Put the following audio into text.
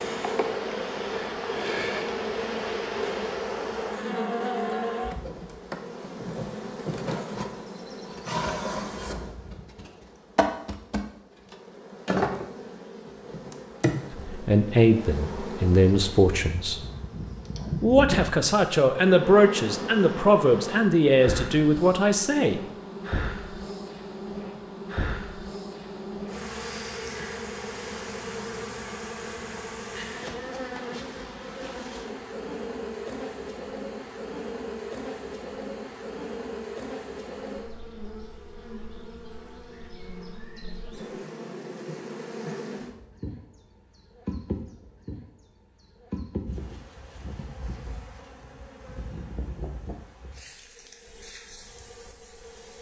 and aid them in their misfortunes. What have Casacho and the brooches and the proverbs and the airs to do with what I say?